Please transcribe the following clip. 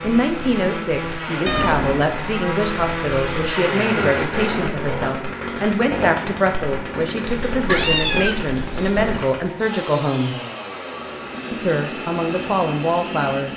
In 1906, Edith Cavell left the English hospitals where she had made a reputation for herself and went back to Brussels, where she took a position as matron in a medical and surgical home. Her among the fallen wallflowers.